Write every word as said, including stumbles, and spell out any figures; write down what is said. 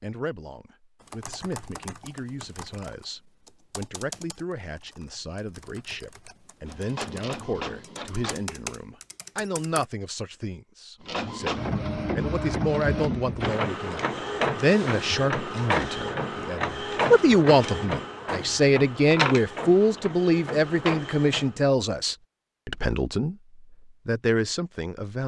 and Reblong, with Smith making eager use of his eyes, went directly through a hatch in the side of the great ship, and thence down a corridor to his engine room. "I know nothing of such things," he said, "and what is more, I don't want to know anything." Then, in a sharp, angry tone, he added, "What do you want of me?" "I say it again, we're fools to believe everything the Commission tells us," said Pendleton, "that there is something of value